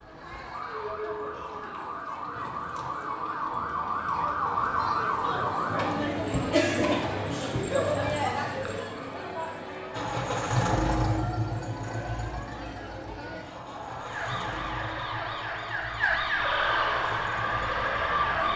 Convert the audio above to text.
(no speech)